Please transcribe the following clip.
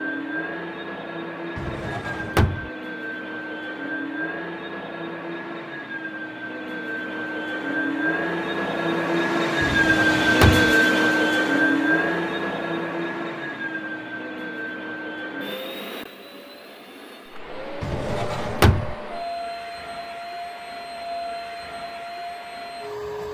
(no speech)